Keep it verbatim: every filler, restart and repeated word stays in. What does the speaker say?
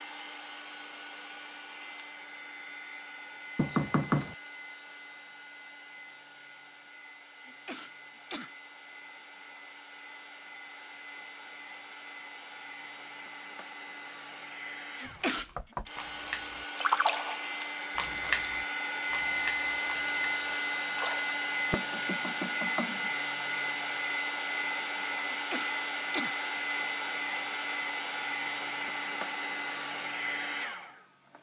(no speech)